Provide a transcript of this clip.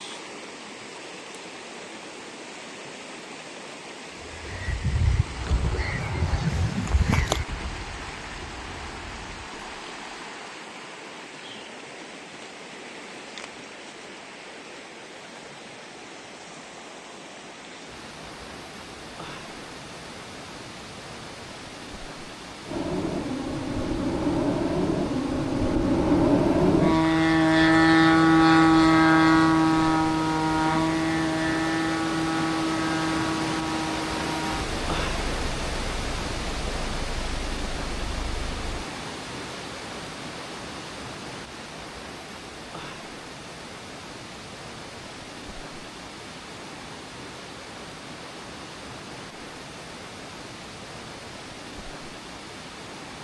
(no speech)